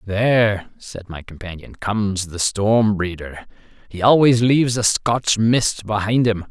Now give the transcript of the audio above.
"There," said my companion, "comes the storm breeder. He always leaves a Scotch mist behind him,